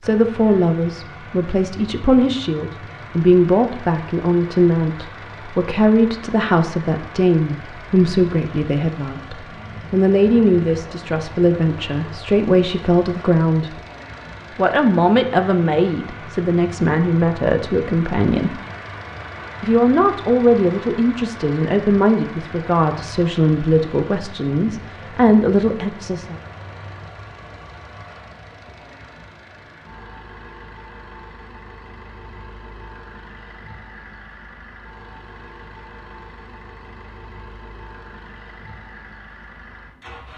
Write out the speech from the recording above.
So the 4 lovers were placed each upon his shield, and being brought back in honour to Nantes, were carried to the house of that dame whom so greatly they had loved. When the lady knew this distrustful adventure, straightway she fell to the ground. "What a moment of a maid!" said the next man who met her to a companion. "If you are not already a little interested and open-minded with regard to social and political questions, and a little exercise..."